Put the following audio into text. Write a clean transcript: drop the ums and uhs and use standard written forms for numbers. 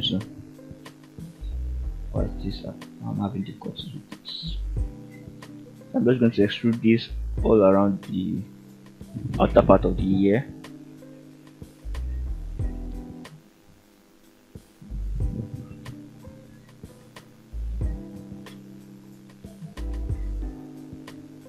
So what is this? I'm having difficulties with this. I'm just going to extrude this all around the outer part of the ear.